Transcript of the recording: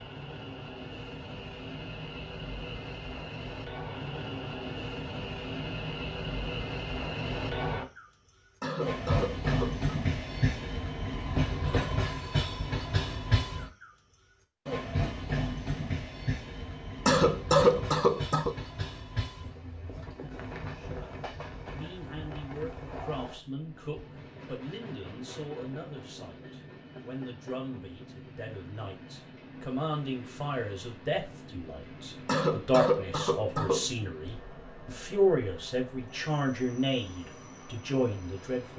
Keen handiwork craftsman, cook, but Lyndon saw another sight, when the drum beat at dead of night, commanding fires of death to light the darkness of her scenery. Furious every charger neighed to join the dreadful